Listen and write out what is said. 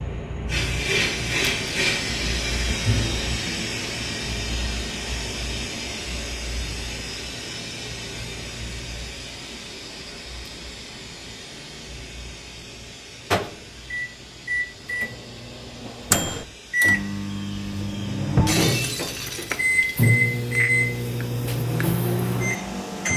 (no speech)